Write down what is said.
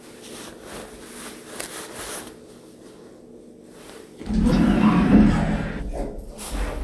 (no speech)